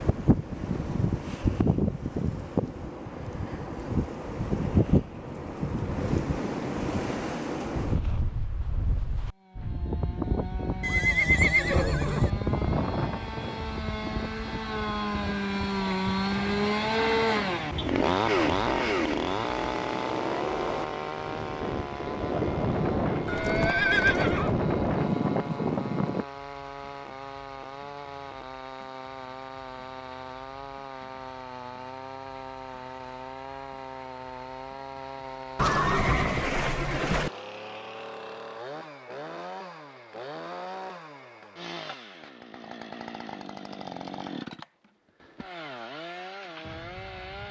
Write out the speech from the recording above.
(no speech)